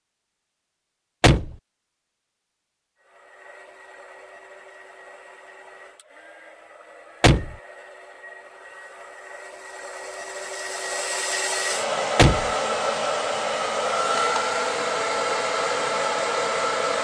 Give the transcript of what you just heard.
(no speech)